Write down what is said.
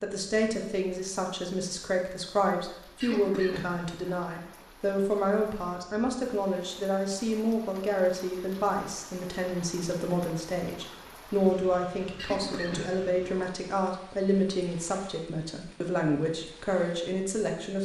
That the state of things is such as Mrs. Craik describes, few will be inclined to deny, though for my own part I must acknowledge that I see more vulgarity than vice in the tendencies of the modern stage, nor do I think it possible to elevate dramatic art by limiting its subject matter with language, courage in its selection of